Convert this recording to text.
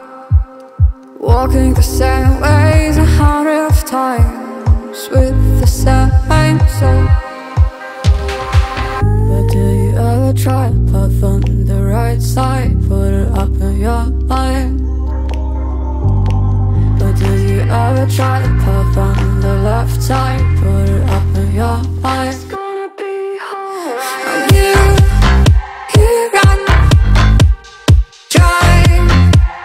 Walking the same ways 100 times with the same soul. But do you ever try path on the right side? Put it up in your mind. But do you ever try path on the left side? Put it up in your mind. It's gonna be alright. You run.